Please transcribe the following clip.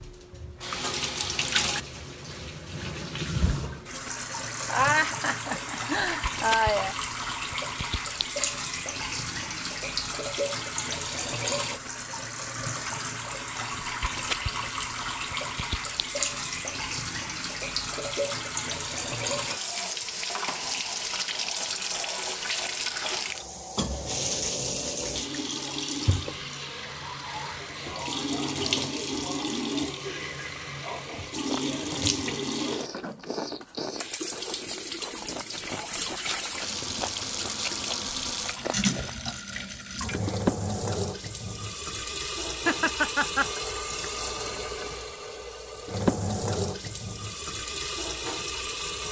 Ah, ah, yeah.